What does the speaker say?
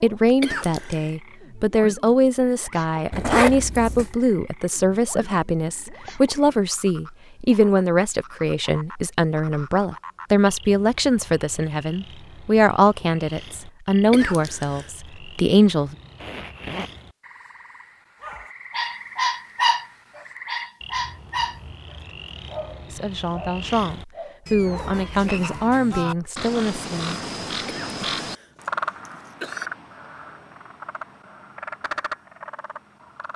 It rained that day, but there's always in the sky a tiny scrap of blue at the surface of happiness, which lovers see, even when the rest of creation is under an umbrella. There must be elections for this in heaven. We are all candidates, unknown to ourselves, the angels. Of Jean Valjean, who, on account of his arm being still in a sling,